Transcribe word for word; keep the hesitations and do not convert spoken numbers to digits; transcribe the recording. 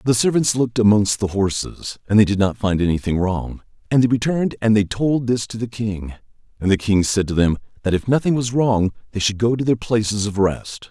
The servants looked amongst the horses, and they did not find anything wrong. And they returned, and they told this to the king. And the king said to them that if nothing was wrong, they should go to their places of rest.